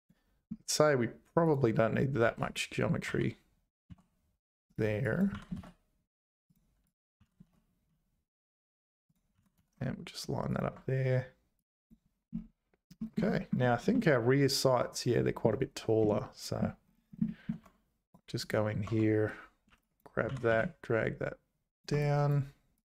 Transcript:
Let's say we probably don't need that much geometry there. And we'll just line that up there. Okay, now I think our rear sights, yeah, they're quite a bit taller. So just go in here, grab that, drag that down.